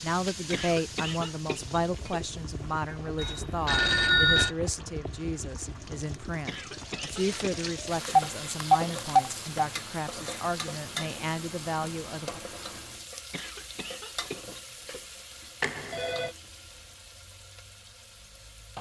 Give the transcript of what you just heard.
Now that the debate on one of the most vital questions of modern religious thought, the historicity of Jesus, is in print, a few further reflections on some minor points in Dr. Crapsey's argument may add to the value of the